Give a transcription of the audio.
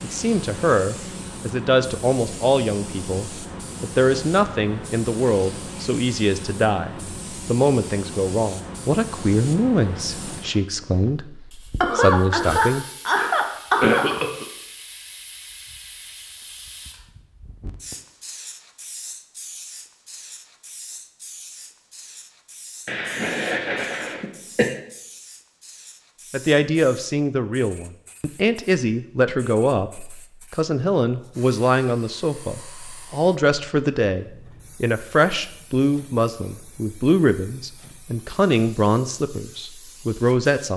It seemed to her, as it does to almost all young people, that there is nothing in the world so easy as to die, the moment things go wrong. "What a queer noise!" she exclaimed, suddenly stopping. At the idea of seeing the real one. Aunt Izzie let her go up. Cousin Helen was lying on the sofa, all dressed for the day, in a fresh blue muslin with blue ribbons and cunning bronze slippers with rosettes on